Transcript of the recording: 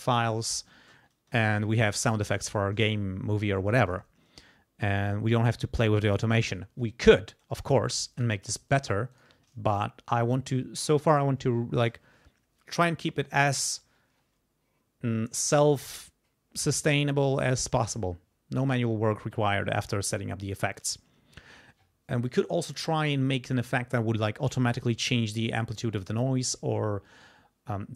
files, and we have sound effects for our game, movie, or whatever. And we don't have to play with the automation. We could, of course, and make this better, but I want to like try and keep it as self-sustainable as possible. No manual work required after setting up the effects. And we could also try and make an effect that would like automatically change the amplitude of the noise, or